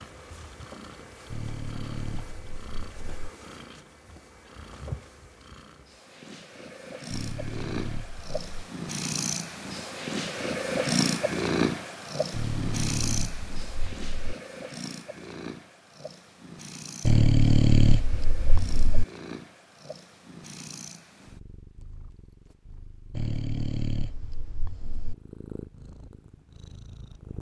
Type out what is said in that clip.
(no speech)